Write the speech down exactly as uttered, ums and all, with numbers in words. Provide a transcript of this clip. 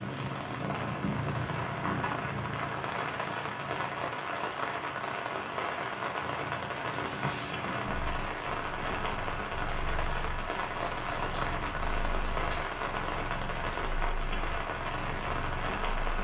(no speech)